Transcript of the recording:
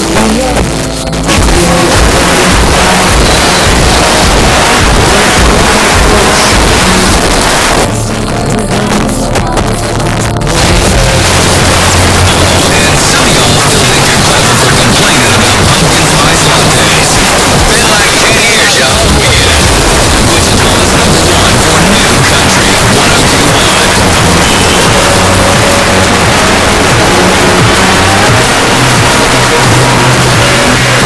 (no speech)